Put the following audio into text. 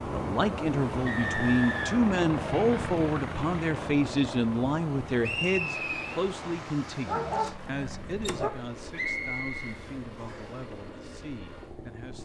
The like interval between two men fall forward upon their faces in line with their heads closely contiguous. As it is about 6,000 feet above the level of the sea and has